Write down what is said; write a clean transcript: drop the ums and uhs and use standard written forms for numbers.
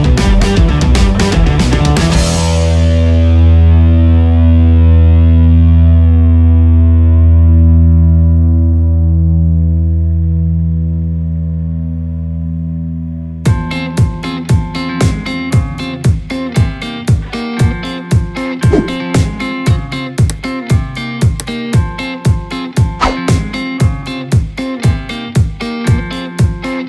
(no speech)